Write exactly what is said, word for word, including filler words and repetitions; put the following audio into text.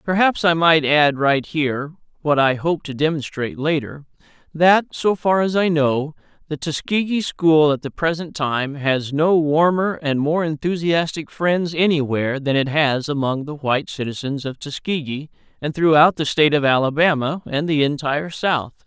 Perhaps I might add right here, what I hope to demonstrate later, that, so far as I know, the Tuskegee School at the present time has no warmer and more enthusiastic friends anywhere than it has among the white citizens of Tuskegee and throughout the state of Alabama and the entire South.